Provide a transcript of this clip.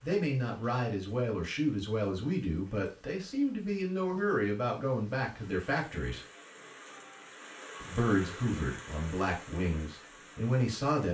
They may not ride as well or shoot as well as we do, but they seem to be in no hurry about going back to their factories. Birds hovered on black wings, and when he saw them,